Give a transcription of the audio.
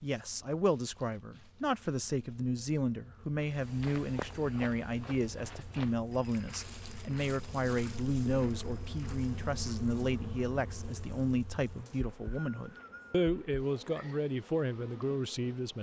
Yes, I will describe her, not for the sake of the New Zealander, who may have new and extraordinary ideas as to female loveliness, and may require a blue nose or pea-green tresses in the lady he elects as the only type of beautiful womanhood. It was gotten ready for him when the girl received his message.